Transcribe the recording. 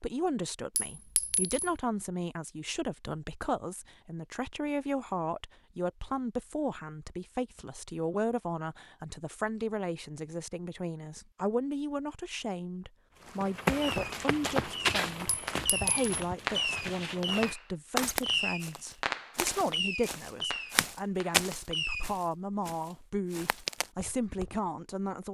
But you understood me. You did not answer me as you should have done because, in the treachery of your heart, you had planned beforehand to be faithless to your word of honour and to the friendly relations existing between us. I wonder you were not ashamed, my dear but unjust friend, to behave like this to one of your most devoted friends. This morning he did know us, and began lisping, Papa, Mamma, Boo. I simply can't, and that's all.